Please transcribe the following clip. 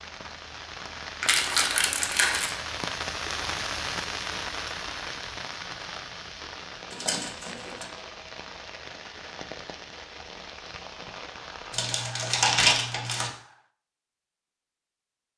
(no speech)